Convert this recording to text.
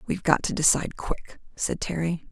"We've got to decide quick," said Terry.